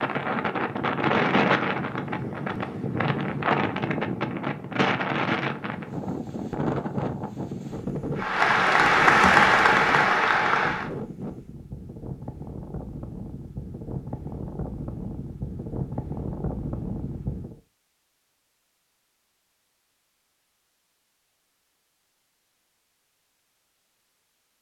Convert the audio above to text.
(no speech)